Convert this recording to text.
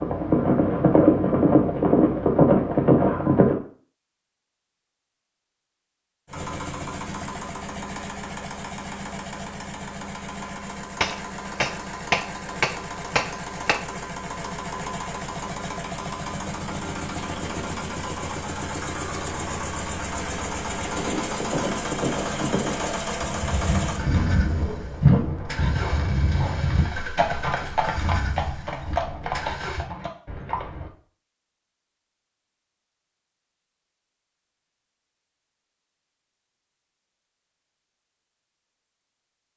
(no speech)